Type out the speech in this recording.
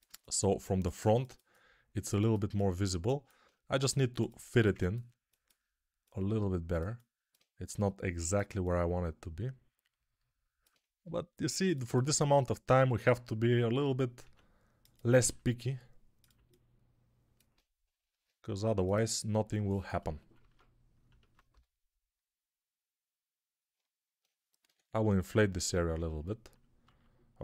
So from the front, it's a little bit more visible. I just need to fit it in a little bit better. It's not exactly where I want it to be. But you see, for this amount of time, we have to be a little bit less picky. Because otherwise, nothing will happen. I will inflate this area a little bit.